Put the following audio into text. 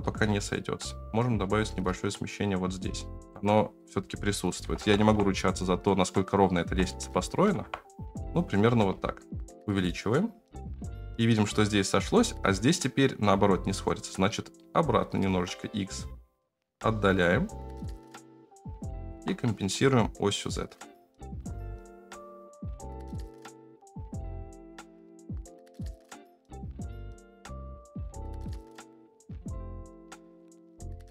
пока не сойдется. Можем добавить небольшое смещение вот здесь. Оно все-таки присутствует. Я не могу ручаться за то, насколько ровно эта лестница построена. Ну, примерно вот так. Увеличиваем. И видим, что здесь сошлось, а здесь теперь наоборот не сходится. Значит, обратно немножечко X отдаляем. И компенсируем осью Z.